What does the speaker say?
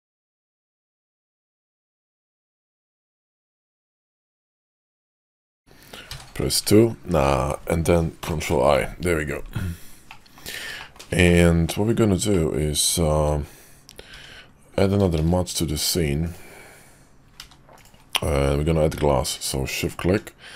Press 2, and then Control I. There we go. And what we're gonna do is add another mod to the scene. We're gonna add glass. So shift click